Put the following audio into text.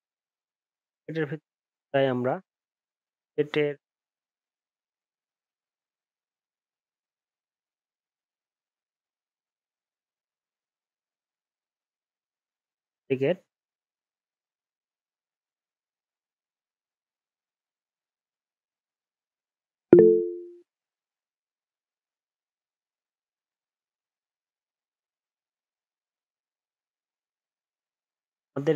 পেটের ভিতরে যাই আমরা, পেটের দিকে আমাদের